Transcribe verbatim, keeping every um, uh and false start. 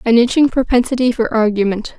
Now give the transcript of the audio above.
An itching propensity for argument.